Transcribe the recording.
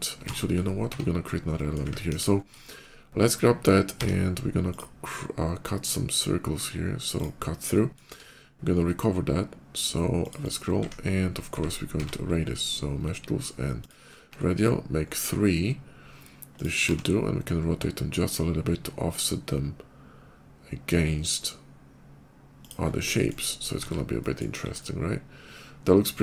Actually, you know what? We're gonna create another element here. So let's grab that and we're gonna cut some circles here. So cut through. We're gonna recover that. So let's scroll, and of course we're going to array this. So mesh tools and radial, make 3. This should do, and we can rotate them just a little bit to offset them against other shapes. So it's gonna be a bit interesting, right? That looks pretty